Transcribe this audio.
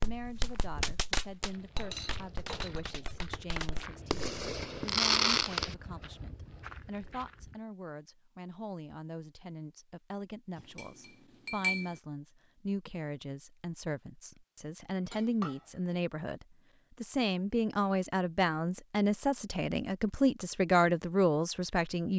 The marriage of a daughter, which had been the first object of her wishes since Jane was 16, was now on the point of accomplishment, and her thoughts and her words ran wholly on those attendants of elegant nuptials, fine muslins, new carriages, and servants, and attending meets in the neighbourhood, the same being always out of bounds, and necessitating a complete disregard of the rules respecting